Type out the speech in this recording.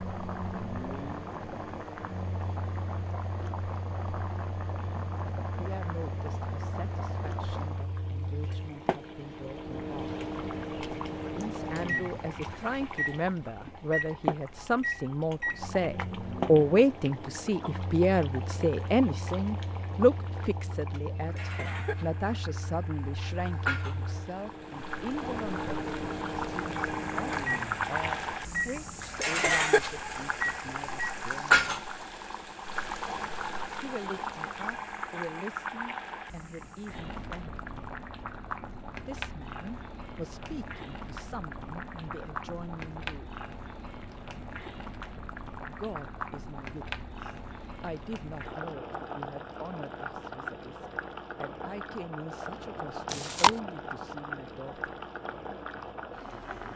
We are noticed with satisfaction that engagement has been broken off. Prince Andrew, as if trying to remember whether he had something more to say, or waiting to see if Pierre would say anything, looked fixedly at her. Natasha suddenly shrank into herself and involuntarily she will lift me up, will listen, and will even friend. This man was speaking to someone in the adjoining room. God is my witness. I did not know that you had honored us with a visit, and I came in such a costume only to see my daughter.